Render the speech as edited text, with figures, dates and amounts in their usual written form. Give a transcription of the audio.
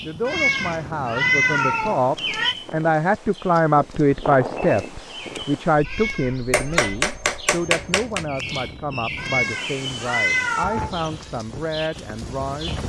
The door of my house was on the top, and I had to climb up to it by steps, which I took in with me, so that no one else might come up by the same way. I found some bread and rice